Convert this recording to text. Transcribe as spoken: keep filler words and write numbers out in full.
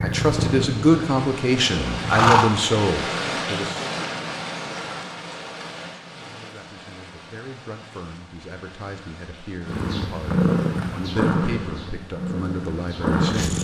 I trust it is a good complication. I love them so. Represented the very drug firm whose advertisement had appeared in the card on the bit of paper picked up from under the library stand.